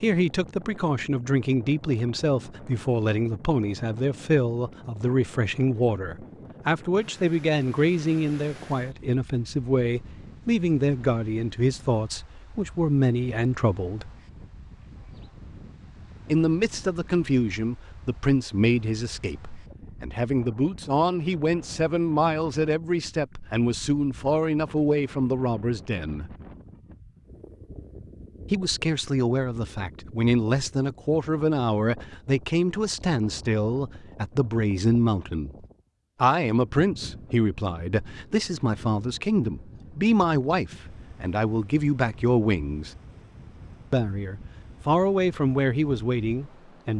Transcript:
Here he took the precaution of drinking deeply himself before letting the ponies have their fill of the refreshing water, after which they began grazing in their quiet, inoffensive way, leaving their guardian to his thoughts, which were many and troubled. In the midst of the confusion, the prince made his escape, and having the boots on, he went 7 miles at every step, and was soon far enough away from the robbers' den. He was scarcely aware of the fact when in less than a quarter of an hour they came to a standstill at the Brazen Mountain. "I am a prince," he replied. "This is my father's kingdom. Be my wife, and I will give you back your wings." Barrier, far away from where he was waiting, and